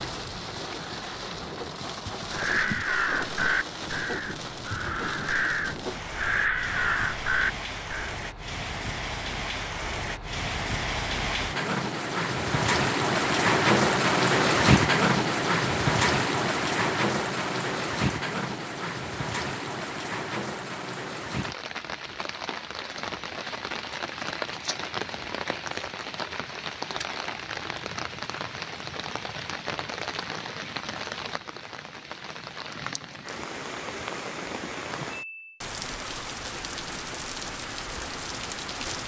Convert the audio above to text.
(no speech)